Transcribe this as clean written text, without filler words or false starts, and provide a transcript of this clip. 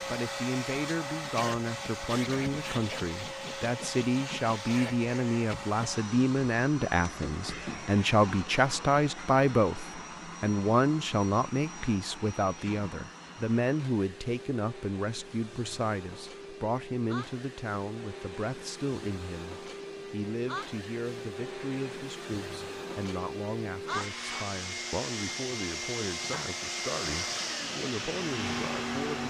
But if the invader be gone after plundering the country, that city shall be the enemy of Lacedaemon and Athens, and shall be chastised by both, and one shall not make peace without the other. The men who had taken up and rescued Brasidas brought him into the town with the breath still in him. He lived to hear of the victory of his troops, and not long after expired. Long before the appointed time for starting, when Napoleon brought forth